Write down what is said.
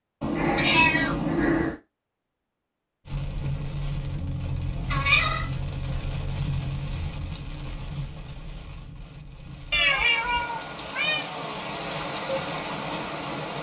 (no speech)